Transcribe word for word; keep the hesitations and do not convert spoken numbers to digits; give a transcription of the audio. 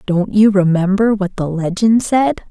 Don't you remember what the legend said?